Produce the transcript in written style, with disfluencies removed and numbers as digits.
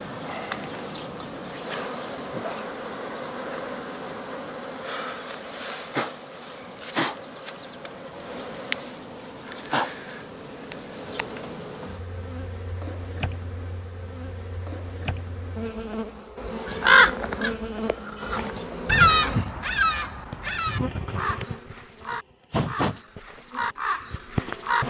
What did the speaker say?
(no speech)